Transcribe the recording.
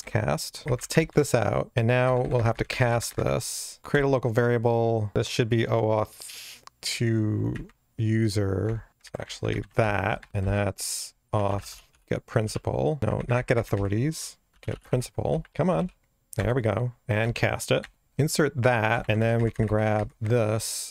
Cast. Let's take this out, and now we'll have to cast this. Create a local variable. This should be OAuth to user. It's actually that, and that's auth get principal. No, not get authorities. Get principal. Come on. There we go. And cast it. Insert that, and then we can grab this